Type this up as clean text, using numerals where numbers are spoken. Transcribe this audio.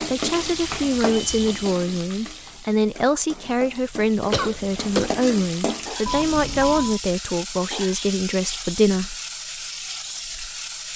They chatted a few moments in the drawing room, and then Elsie carried her friend off with her to her own room, that they might go on with their talk while she was getting dressed for dinner.